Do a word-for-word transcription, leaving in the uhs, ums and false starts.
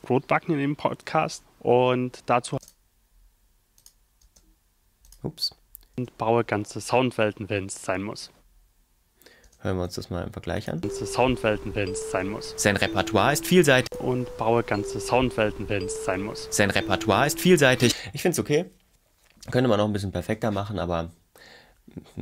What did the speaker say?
Brotbacken in dem Podcast und dazu Ups. und baue ganze Soundwelten, wenn es sein muss. Hören wir uns das mal im Vergleich an. Ganze Soundwelten, wenn es sein muss. Sein Repertoire ist vielseitig. Und baue ganze Soundwelten, wenn es sein muss. Sein Repertoire ist vielseitig. Ich finde es okay. Könnte man noch ein bisschen perfekter machen, aber